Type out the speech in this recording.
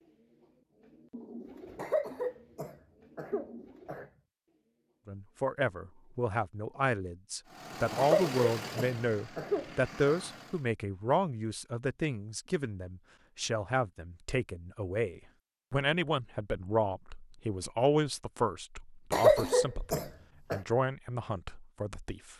Forever will have no eyelids, that all the world may know that those who make a wrong use of the things given them shall have them taken away. When anyone had been robbed, he was always the first to offer sympathy and join in the hunt for the thief.